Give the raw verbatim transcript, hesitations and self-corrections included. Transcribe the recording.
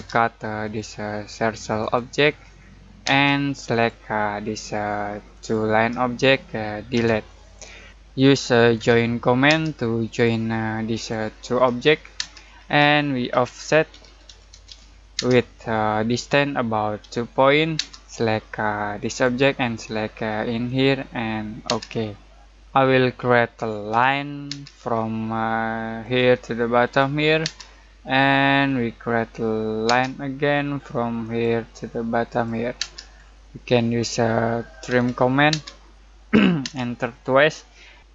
cut uh, this uh, circle object and select uh, this uh, two line object, uh, delete. Use a uh, join command to join uh, these uh, two objects, and we offset with uh, distance about two points. Select uh, this object and select uh, in here and OK. I will create a line from uh, here to the bottom here, and we create a line again from here to the bottom here. You can use a trim command, enter twice,